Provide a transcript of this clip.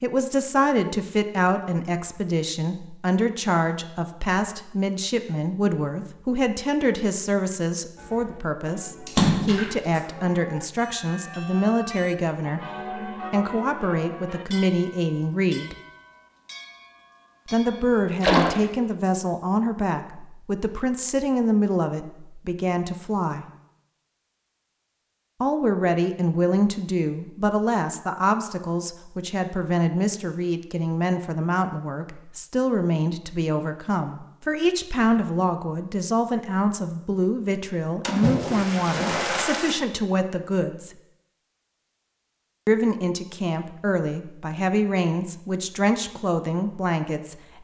It was decided to fit out an expedition under charge of past midshipman Woodworth, who had tendered his services for the purpose, he to act under instructions of the military governor and cooperate with the committee aiding Reed. Then the bird, having taken the vessel on her back, with the prince sitting in the middle of it, began to fly. All were ready and willing to do, but alas, the obstacles which had prevented Mr. Reed getting men for the mountain work still remained to be overcome. For each pound of logwood, dissolve an ounce of blue vitriol in lukewarm water, sufficient to wet the goods. Driven into camp early by heavy rains which drenched clothing, blankets,